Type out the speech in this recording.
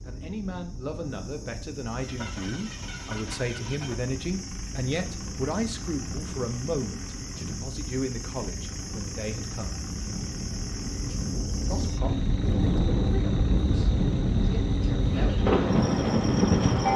Can any man love another better than I do you? I would say to him with energy, and yet would I scruple for a moment to deposit you in the college when the day had come. Not a problem.